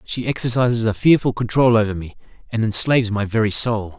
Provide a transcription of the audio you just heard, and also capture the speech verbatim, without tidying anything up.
She exercises a fearful control over me and enslaves my very soul.